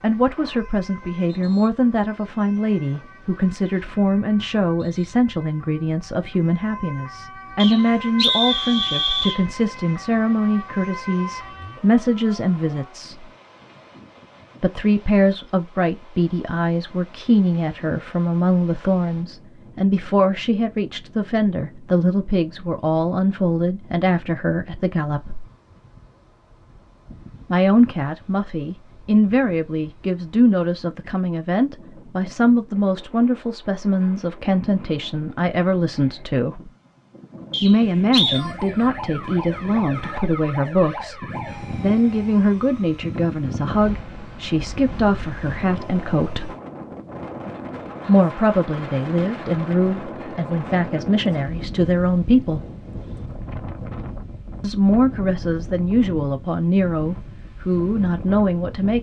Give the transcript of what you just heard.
And what was her present behaviour more than that of a fine lady, who considered form and show as essential ingredients of human happiness, and imagined all friendship to consist in ceremony, courtesies, messages, and visits? But 3 pairs of bright, beady eyes were keening at her from among the thorns, and before she had reached the fender, the little pigs were all unfolded and after her at the gallop. My own cat, Muffy, invariably gives due notice of the coming event by some of the most wonderful specimens of cantation I ever listened to. You may imagine it did not take Edith long to put away her books. Then, giving her good-natured governess a hug, she skipped off for her hat and coat. More probably they lived and grew and went back as missionaries to their own people. More caresses than usual upon Nero, who, not knowing what to make